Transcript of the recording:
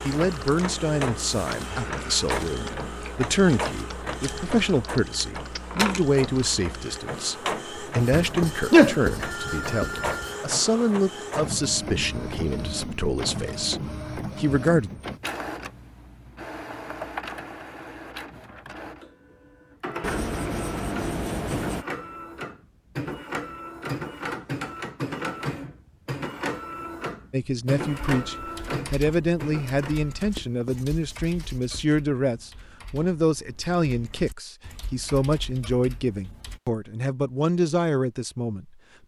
He led Bernstein and Syme out of the cell room. The turnkey, with professional courtesy, moved away to a safe distance, and Ashton-Kirk turned to the Italian. A sullen look of suspicion came into Spatola's face. He regarded make his nephew preach, had evidently had the intention of administering to Monsieur de Retz one of those Italian kicks he so much enjoyed giving, and have but one desire at this moment,